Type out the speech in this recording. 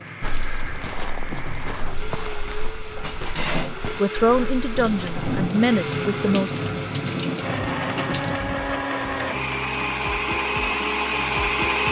were thrown into dungeons and menaced with the most